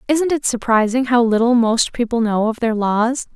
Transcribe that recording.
Isn't it surprising how little most people know of their laws?